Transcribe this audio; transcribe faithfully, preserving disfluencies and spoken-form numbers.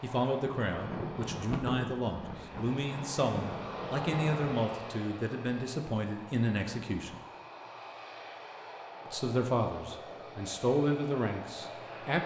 He followed the crowd, which drew nigh the lodges, gloomy and sullen, like any other multitude that had been disappointed in an execution. So their fathers, and stole into the ranks, apprehended